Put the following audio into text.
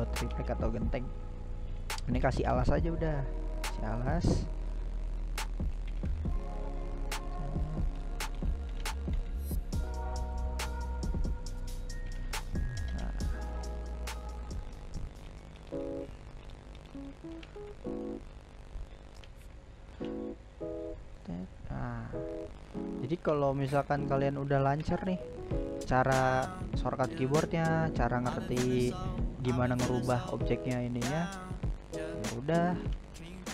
triplek atau genteng. Ini kasih alas aja udah, kasih alas. Jadi kalau misalkan kalian udah lancar nih cara shortcut keyboardnya, cara ngerti gimana ngerubah objeknya ininya, ya udah